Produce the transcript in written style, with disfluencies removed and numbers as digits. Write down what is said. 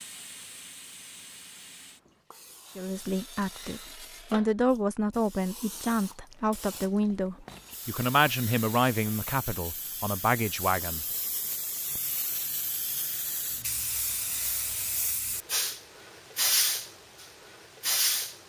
Curiously active. When the door was not open, it jumped out of the window. You can imagine him arriving in the capital on a baggage wagon.